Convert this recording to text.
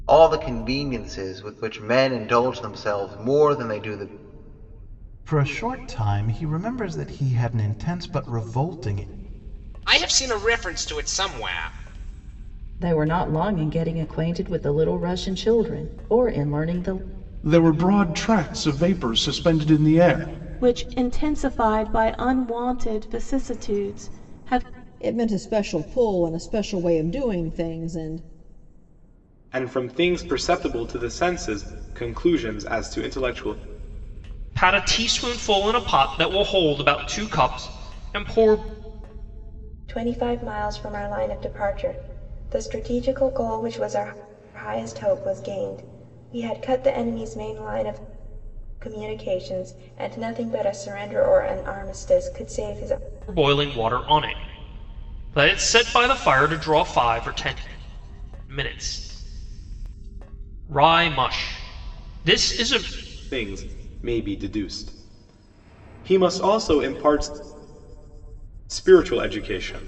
all the conveniences with which men indulge themselves more than they do the... For a short time he remembers that he had an intense but revolting... I have seen a reference to it somewhere. They were not long in getting acquainted with the Little Russian children, or in learning the... There were broad tracts of vapor suspended in the air, which, intensified by unwonted vicissitudes, have... It meant a special pull and a special way of doing things, and from things perceptible to the senses, conclusions as to intellectual... Pat a teaspoonful in a pot that will hold about 2 cups, and pour... 25 miles from our line of departure, the strategical goal which was our highest hope was gained. We had cut the enemy's main line of communications, and nothing but a surrender or an armistice could save his... Boiling water on it. Let it set by the fire to draw 5 or 10 minutes. Rye mush. This is a... Things may be deduced. He must also impart spiritual education.